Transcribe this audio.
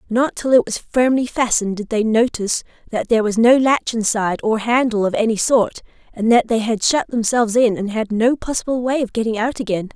Not till it was firmly fastened did they notice that there was no latch inside or handle of any sort, and that they had shut themselves in and had no possible way of getting out again.